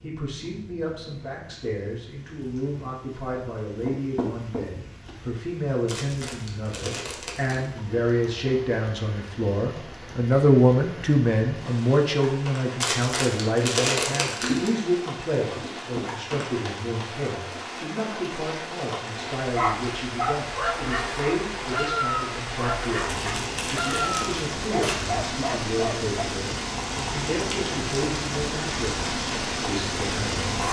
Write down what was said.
He preceded me up some back stairs into a room occupied by a lady in one bed, her female attendant in another, and various shakedowns on the floor, another woman, 2 men, and more children than I can count that lighted on the cabin. These wooden players, though constructed in one pair, do not define art in the style in which it began. It is created for this kind of contractual to be acting as theory, as speaking very favorably, and therefore is proposed to make natural.